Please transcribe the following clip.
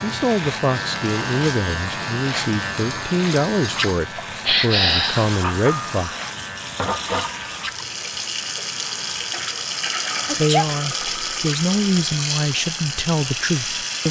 We sold the fox skin in the village and received $13 for it, whereas a common red fox they are. There's no reason why I shouldn't tell the truth.